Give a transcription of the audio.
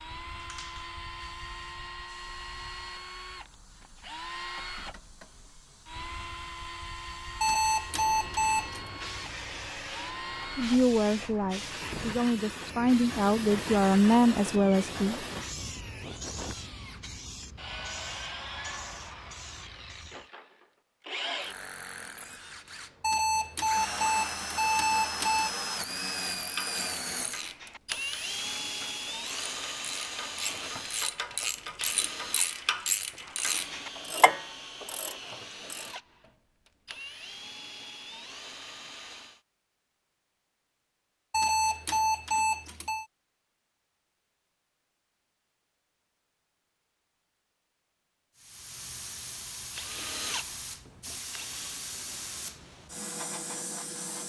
Viewers like, it's only just finding out that you are a man as well as he.